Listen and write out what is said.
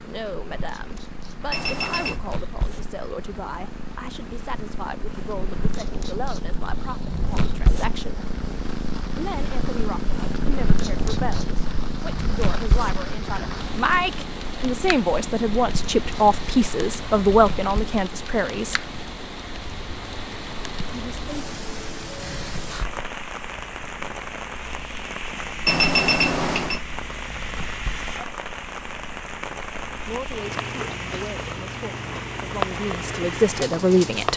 No, madame. But if I were called upon to sell or to buy, I should be satisfied with the gold of the settings alone as my profit upon the transaction." And then Anthony Rockwell, who never cared for bells, went to the door of his library and shouted, "Mike!" in the same voice that had once chipped off pieces of the welkin on the Kansas prairies. He was thinking. Nor the 8 feet of the wagon was full, as long as means still existed of relieving it.